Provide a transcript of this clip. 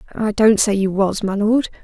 "I don't say you was, my lord.